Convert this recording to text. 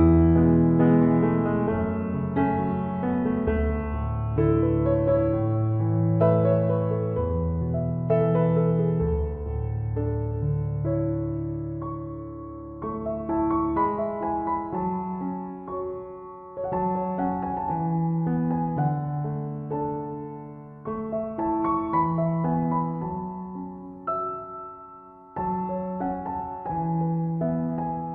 (no speech)